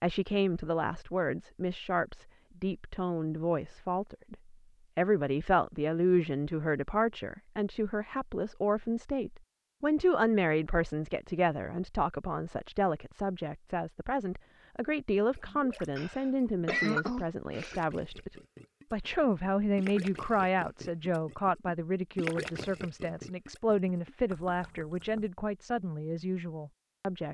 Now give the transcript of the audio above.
As she came to the last words, Miss Sharp's deep-toned voice faltered. Everybody felt the allusion to her departure and to her hapless orphan state. When two unmarried persons get together and talk upon such delicate subjects as the present, a great deal of confidence and intimacy is presently established between. "By Jove, how they made you cry out," said Joe, caught by the ridicule of the circumstance and exploding in a fit of laughter, which ended quite suddenly, as usual. Subject.